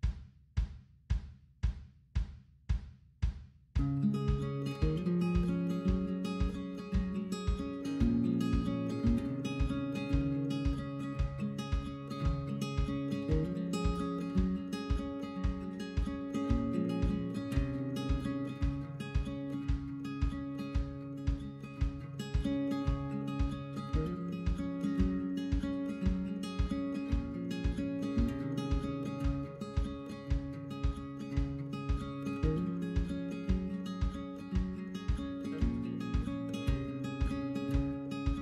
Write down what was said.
(no speech)